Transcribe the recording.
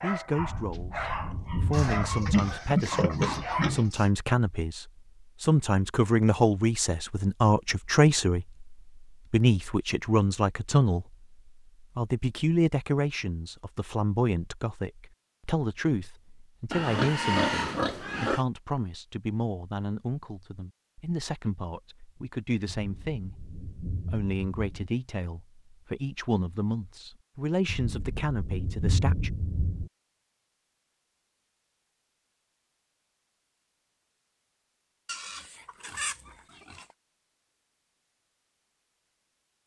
These ghost rolls, forming sometimes pedestals, sometimes canopies, sometimes covering the whole recess with an arch of tracery, beneath which it runs like a tunnel, are the peculiar decorations of the flamboyant Gothic. Tell the truth, until I hear something, I can't promise to be more than an uncle to them. In the second part, we could do the same thing, only in greater detail, for each one of the months. Relations of the canopy to the statue.